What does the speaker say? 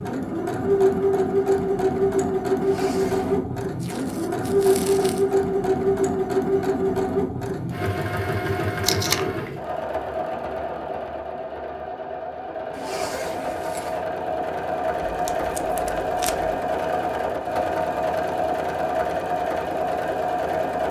(no speech)